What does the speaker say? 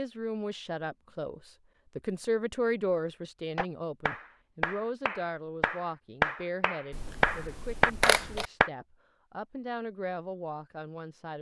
His room was shut up close. The conservatory doors were standing open, and Rosa Dartle was walking, bareheaded, with a quick, impetuous step, up and down a gravel walk on one side